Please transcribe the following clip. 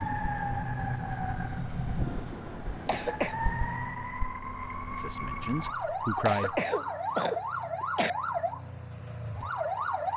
This mentions, who cried,